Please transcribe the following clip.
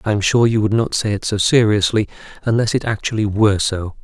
I'm sure you would not say it so seriously unless it actually were so.